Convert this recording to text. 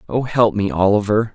Oh, help me, Oliver.